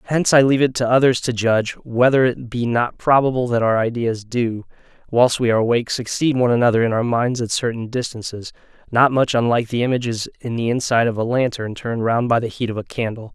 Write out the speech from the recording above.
Hence I leave it to others to judge, whether it be not probable that our ideas do, whilst we are awake, succeed one another in our minds at certain distances, not much unlike the images in the inside of a lantern turned round by the heat of a candle.